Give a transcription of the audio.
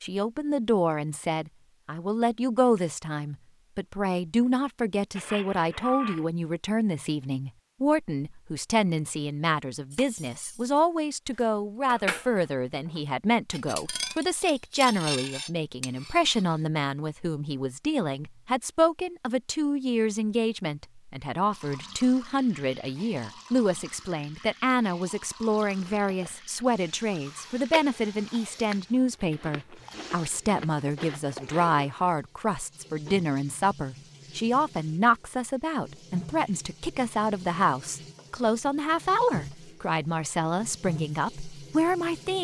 She opened the door and said, "I will let you go this time, but pray do not forget to say what I told you when you return this evening." Wharton, whose tendency in matters of business was always to go rather further than he had meant to go, for the sake generally of making an impression on the man with whom he was dealing, had spoken of a 2 years' engagement, and had offered $200 a year. Louis explained that Anna was exploring various sweated trades for the benefit of an East End newspaper. "Our stepmother gives us dry, hard crusts for dinner and supper. She often knocks us about and threatens to kick us out of the house." "Close on the half hour," cried Marcella, springing up. "Where are my things?"